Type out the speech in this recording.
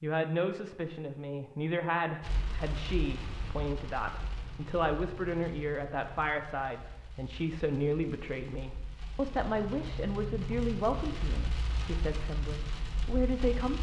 You had no suspicion of me, neither had she, pointing to Dot, until I whispered in her ear at that fireside, and she so nearly betrayed me. Was that my wish and words are dearly welcome to me, she said trembling. Where did they come from?